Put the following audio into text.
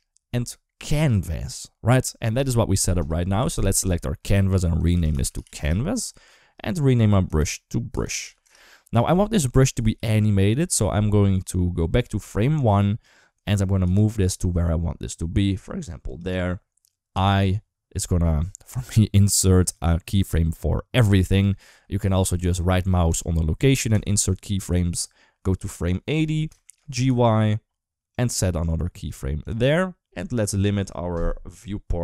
and canvas, right? And that is what we set up right now. So let's select our canvas and rename this to canvas and rename our brush to brush. Now I want this brush to be animated, so I'm going to go back to frame 1 and I'm going to move this to where I want this to be. For example, there. It's gonna, for me, insert a keyframe for everything. You can also just right mouse on the location and insert keyframes. Go to frame 80, GY, and set another keyframe there. And let's limit our viewport